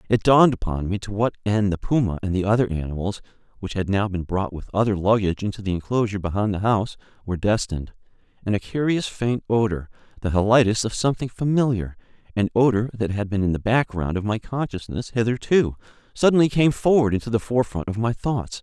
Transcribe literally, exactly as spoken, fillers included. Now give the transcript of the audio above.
It dawned upon me to what end the puma and the other animals, which had now been brought with other luggage into the enclosure behind the house, were destined. And a curious faint odor, the halitus of something familiar, an odor that had been in the background of my consciousness hitherto, suddenly came forward into the forefront of my thoughts.